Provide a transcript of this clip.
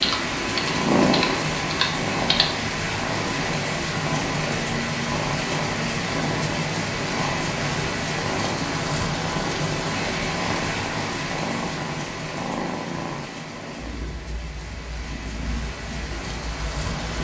(no speech)